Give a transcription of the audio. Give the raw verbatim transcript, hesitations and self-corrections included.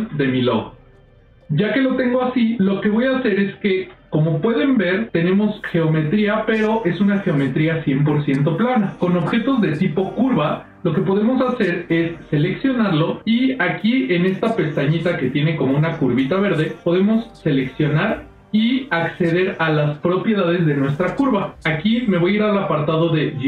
de mi logo. Ya que lo tengo así, lo que voy a hacer es que, como pueden ver, tenemos geometría, pero es una geometría cien por ciento plana. Con objetos de tipo curva, lo que podemos hacer es seleccionarlo y aquí en esta pestañita que tiene como una curvita verde, podemos seleccionar y acceder a las propiedades de nuestra curva. Aquí me voy a ir al apartado de